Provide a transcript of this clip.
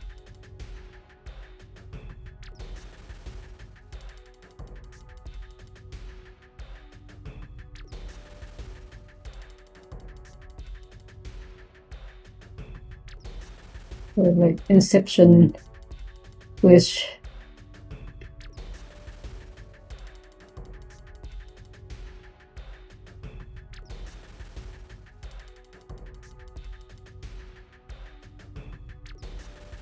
Or like Inception Wish.